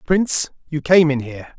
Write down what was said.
Prince, you came in here.